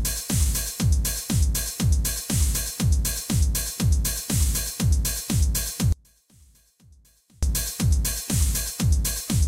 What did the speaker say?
(no speech)